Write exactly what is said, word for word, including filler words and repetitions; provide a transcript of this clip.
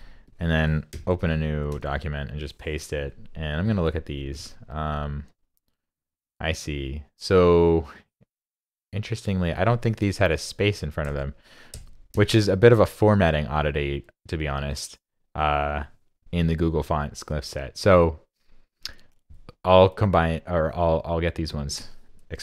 and then open a new document and just paste it. And I'm going to look at these. Um, I see. So interestingly, I don't think these had a space in front of them, which is a bit of a formatting oddity, to be honest, uh, in the Google Fonts glyph set. So I'll combine, or I'll, I'll get these ones